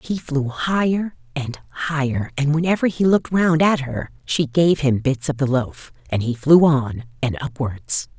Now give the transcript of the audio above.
He flew higher and higher, and whenever he looked round at her, she gave him bits of the loaf, and he flew on and upwards.